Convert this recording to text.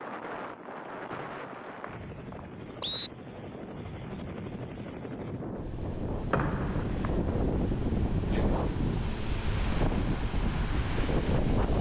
(no speech)